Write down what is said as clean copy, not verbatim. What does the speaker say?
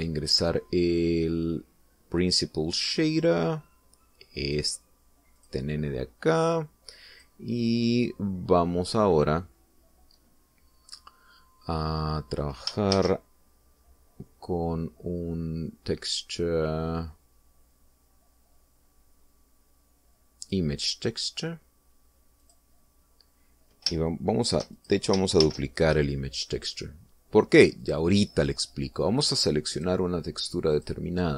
ingresar el Principal Shader, este nene de acá, y vamos ahora a trabajar con un texture, image texture, y de hecho vamos a duplicar el image texture. ¿Por qué? Ya ahorita le explico. Vamos a seleccionar una textura determinada.